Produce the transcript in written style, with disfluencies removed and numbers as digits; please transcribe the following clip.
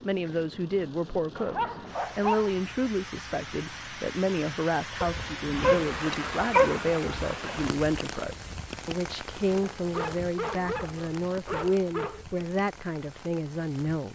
Many of those who did were poor cooks, and Lillian shrewdly suspected that many a harassed housekeeper in the village would be glad to avail herself of the new enterprise. Which came from the very back of the north wind, where that kind of thing is unknown.